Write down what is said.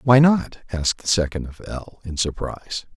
"Why not?" asked the second of L in surprise.